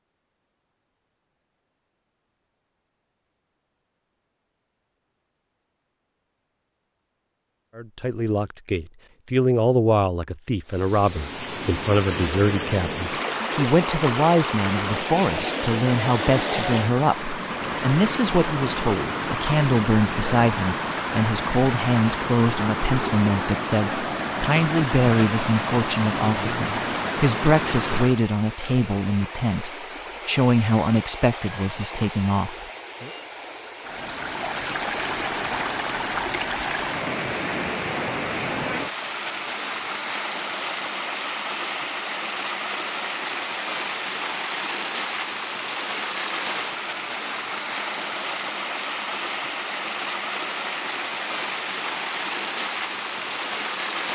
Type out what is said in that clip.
Hard, tightly locked gate, feeling all the while like a thief and a robber in front of a deserted cabin. He went to the wise man of the forest to learn how best to bring her up. And this is what he was told. A candle burned beside him, and his cold hands closed on a pencil note that said, "Kindly bury this unfortunate officer." His breakfast waited on a table in the tent, showing how unexpected was his taking off.